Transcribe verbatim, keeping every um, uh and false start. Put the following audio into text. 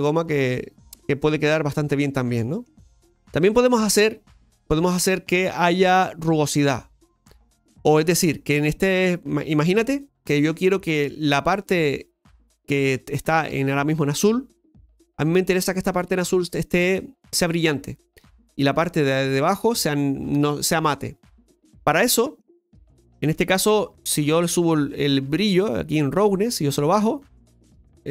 goma que, que puede quedar bastante bien también, ¿no? También podemos hacer, podemos hacer que haya rugosidad. O es decir, que en este... Imagínate que yo quiero que la parte que está en, ahora mismo en azul, a mí me interesa que esta parte en azul esté, sea brillante. Y la parte de debajo sea, no, sea mate. Para eso, en este caso, si yo le subo el, el brillo aquí en Roughness, si yo se lo bajo,